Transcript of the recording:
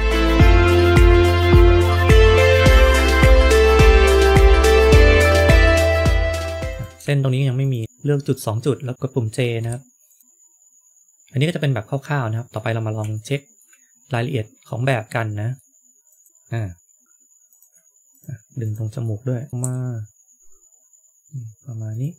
เส้นตรงนี้ยังไม่มีเลือกจุด2จุดแล้วกดปุ่ม J นะครับอันนี้ก็จะเป็นแบบคร่าวๆนะครับต่อไปเรามาลองเช็ครายละเอียดของแบบกันนะดึงตรงจมูกด้วยมาประมาณนี้